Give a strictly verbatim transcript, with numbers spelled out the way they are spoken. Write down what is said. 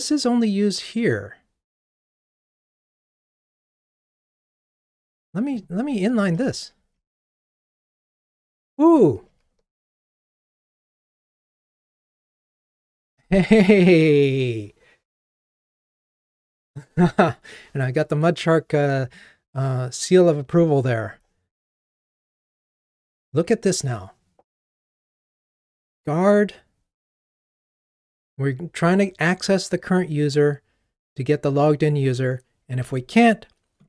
This is only used here. Let me, let me inline this. Ooh. Hey. And I got the Mudshark uh, uh, seal of approval there. Look at this now. Guard. We're trying to access the current user to get the logged in user. And if we can't,